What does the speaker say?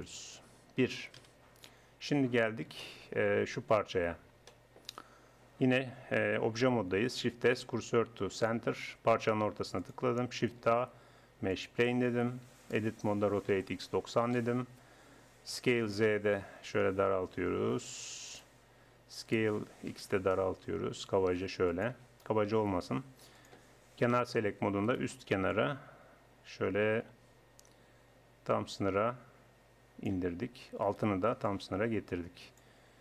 1. Şimdi geldik şu parçaya. Yine obje moddayız. Shift S, Cursor to Center. Parçanın ortasına tıkladım. Shift A, Mesh Plane dedim. Edit modda Rotate X 90 dedim. Scale Z'de şöyle daraltıyoruz. Scale X'de daraltıyoruz. Kabaca şöyle. Kabaca olmasın. Kenar Select modunda üst kenara şöyle tam sınıra indirdik. Altını da tam sınıra getirdik.